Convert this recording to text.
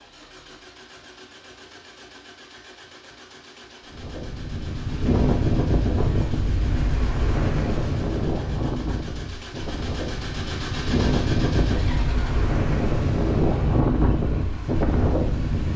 (no speech)